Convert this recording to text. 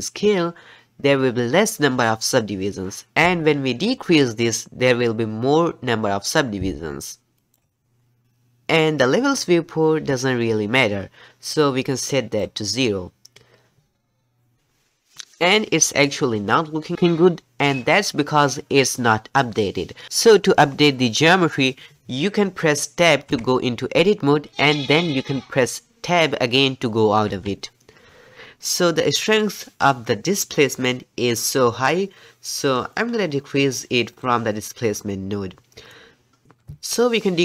scale, there will be less number of subdivisions, and when we decrease this, there will be more number of subdivisions. And the levels viewport doesn't really matter, so we can set that to 0. And it's actually not looking good, and that's because it's not updated. So to update the geometry, you can press tab to go into edit mode, and then you can press tab again to go out of it. So the strength of the displacement is so high, so I'm gonna decrease it from the displacement node. So we can